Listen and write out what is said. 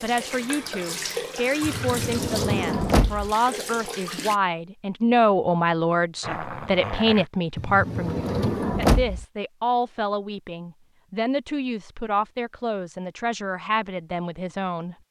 But as for you two, bear ye forth into the land, for Allah's earth is wide, and know, O my lords, that it paineth me to part from you. At this they all fell a-weeping. Then the two youths put off their clothes, and the treasurer habited them with his own.